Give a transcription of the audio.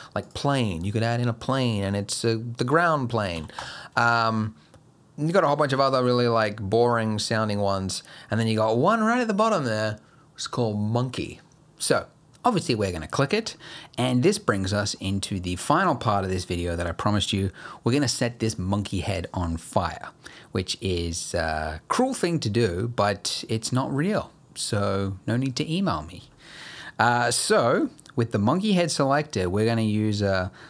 like plane. You could add in a plane, and it's the ground plane. You got a whole bunch of other really like boring sounding ones, and then you got one right at the bottom there. It's called monkey. So obviously we're going to click it, and this brings us into the final part of this video that I promised you. We're going to set this monkey head on fire, which is a cruel thing to do, but it's not real, so no need to email me. So with the monkey head selected, we're going to use a